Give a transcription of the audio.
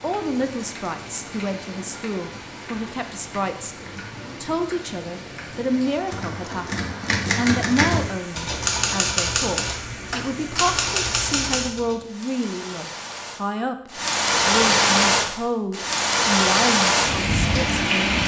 All the little sprites who went to his school, for he kept sprites, told each other that a miracle had happened, and that now only, as they thought, it would be possible to see how the world really looked, high up, big and cold, in the islands of the Spitzbergen.